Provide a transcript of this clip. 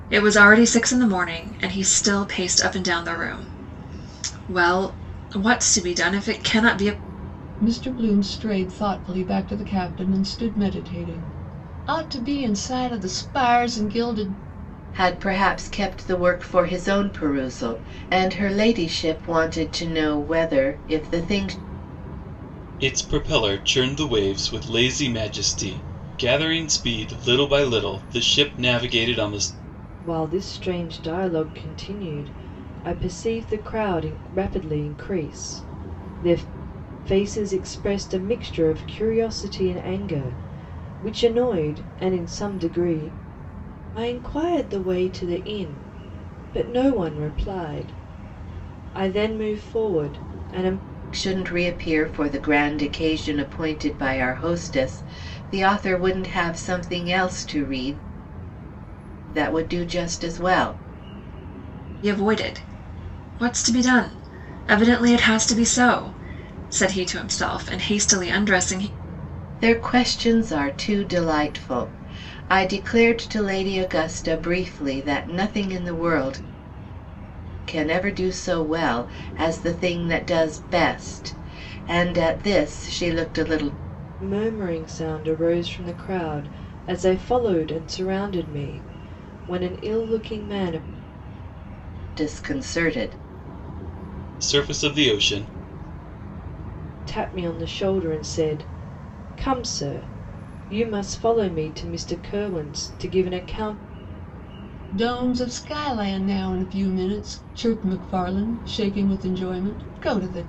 It was already 6 in the morning, and he still paced up and down the room. Well, what's to be done if it cannot be Mr. Bloom strayed thoughtfully back to the captain and stood meditating. Ought to be inside of the spires and gilded... Had perhaps kept the work for his own perusal, and her ladyship wanted to know whether, if the thing... Its propeller churned the waves with lazy majesty. Gathering speed little by little, the ship navigated on the... While this strange dialogue continued, I perceived the crowd rapidly increase. Their faces expressed a mixture of curiosity and anger, which annoyed, and in some degree. I inquired the way to the inn, but no one replied. I then moved forward, and shouldn't reappear for the grand occasion appointed by our hostess, the author wouldn't have something else to read that would do just as well. He avoided. What's to be done? Evidently it has to be so, said he to himself, and hastily undressing Their questions are too delightful. I declared to Lady Augusta briefly that nothing in the world can ever do so well as the thing that does best, and at this she looked a little... Murmuring sound arose from the crowd as they followed and surrounded me, when an ill-looking man... Disconcerted. Surface of the ocean. Tapped me on the shoulder and said, "Come, sir, you must follow me to Mr. Curwen's to give an account." "Domes of Skyland now in a few minutes," chirped McFarlane, shaking with enjoyment. "Go to the